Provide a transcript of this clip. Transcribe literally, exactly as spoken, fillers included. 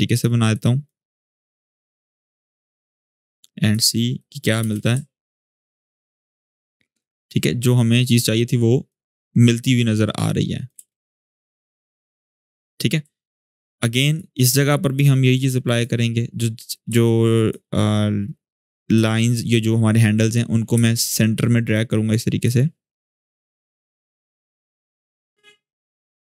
ठीक है, से बना देता हूँ एंड सी कि क्या मिलता है। ठीक है, जो हमें चीज चाहिए थी वो मिलती हुई नजर आ रही है। ठीक है, अगेन इस जगह पर भी हम यही चीज अप्लाई करेंगे। जो जो लाइंस, ये जो हमारे हैंडल्स हैं उनको मैं सेंटर में ड्रैग करूंगा इस तरीके से।